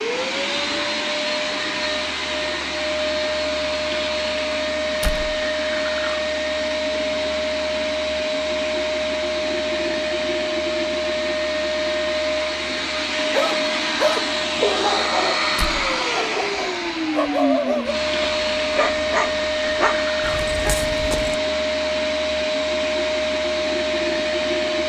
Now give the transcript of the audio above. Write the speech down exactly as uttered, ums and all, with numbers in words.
(no speech)